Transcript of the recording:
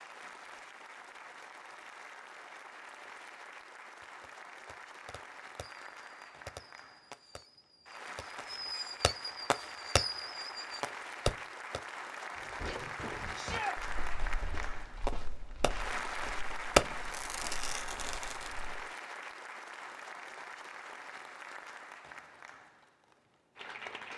(no speech)